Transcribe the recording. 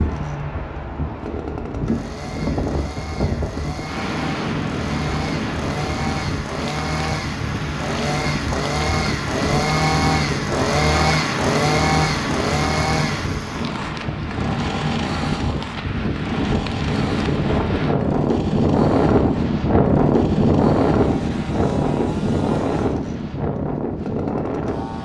(no speech)